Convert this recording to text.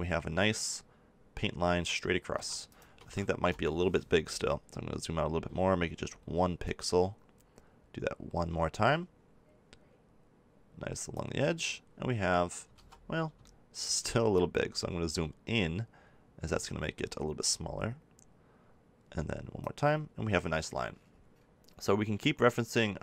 we have a nice paint line straight across. I think that might be a little bit big still. So I'm going to zoom out a little bit more, make it just 1 pixel. Do that one more time. Nice along the edge. And we have, well, still a little big. So I'm going to zoom in, as that's going to make it a little bit smaller. And then one more time, and we have a nice line. So we can keep referencing